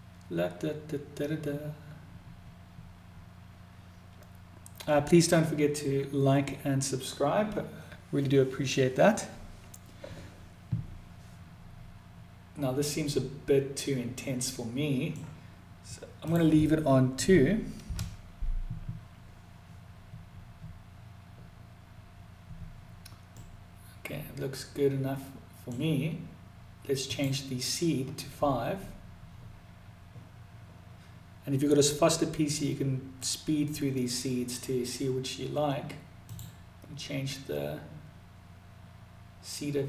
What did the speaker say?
Please don't forget to like and subscribe. Really do appreciate that. Now this seems a bit too intense for me, so I'm going to leave it on 2. Okay, it looks good enough for me. Let's change the seed to 5. And if you've got a faster PC, you can speed through these seeds to see which you like. And change the seed over